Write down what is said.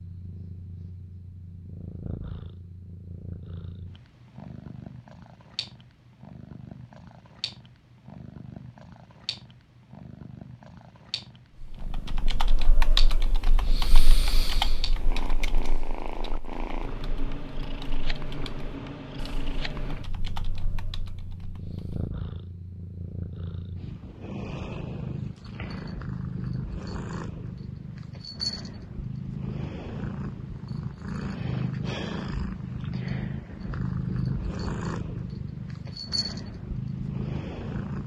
(no speech)